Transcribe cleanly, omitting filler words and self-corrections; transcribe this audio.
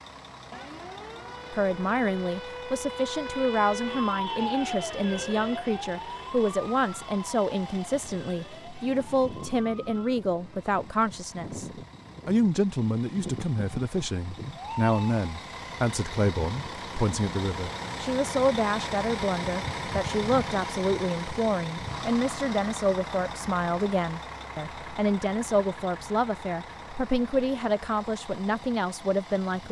Her admiringly was sufficient to arouse in her mind an interest in this young creature who was at once, and so inconsistently, beautiful, timid, and regal without consciousness. "A young gentleman that used to come here for the fishing, now and then," answered Claiborne, pointing at the river. She was so abashed at her blunder that she looked absolutely imploring, and Mr. Dennis Oglethorpe smiled again. And in Dennis Oglethorpe's love affair, propinquity had accomplished what nothing else would have been likely